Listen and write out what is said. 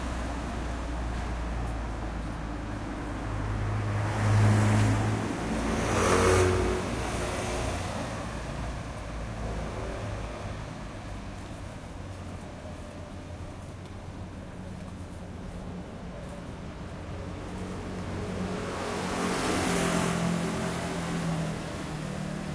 (no speech)